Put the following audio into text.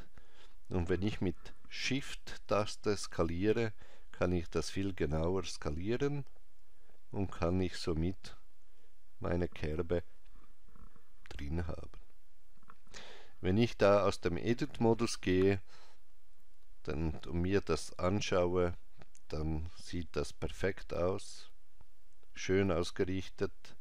Und wenn ich mit Shift-Taste skaliere, kann ich das viel genauer skalieren und kann ich somit meine Kerbe drin haben. Wenn ich da aus dem Edit-Modus gehe und mir das anschaue, dann sieht das perfekt aus, schön ausgerichtet.